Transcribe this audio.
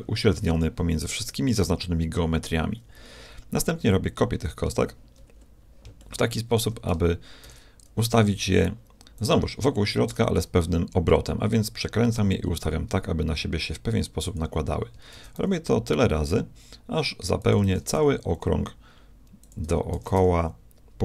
uśredniony pomiędzy wszystkimi zaznaczonymi geometriami. Następnie robię kopię tych kostek w taki sposób, aby ustawić je znowuż wokół środka, ale z pewnym obrotem, a więc przekręcam je i ustawiam tak, aby na siebie się w pewien sposób nakładały. Robię to tyle razy, aż zapełnię cały okrąg dookoła